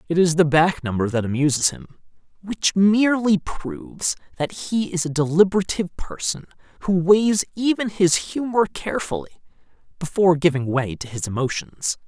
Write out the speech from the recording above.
It is the back number that amuses him, which merely proves that he is a deliberative person who weighs even his humor carefully before giving way to his emotions.